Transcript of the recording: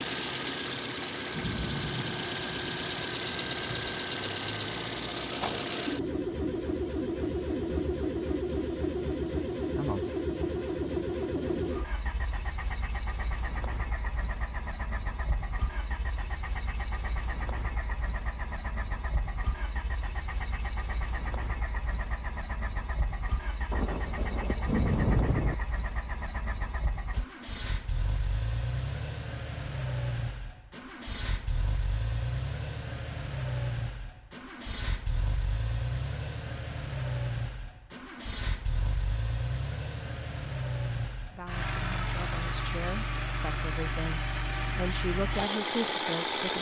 Tamam. Balancing himself on his chair, packed everything. Then she looked at her crucifix with a